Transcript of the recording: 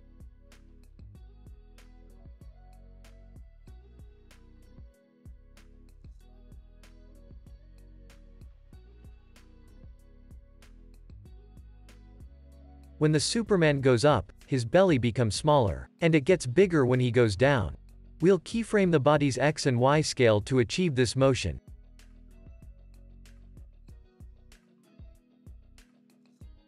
When the Superman goes up, his belly becomes smaller, and it gets bigger when he goes down. We'll keyframe the body's X and Y scale to achieve this motion.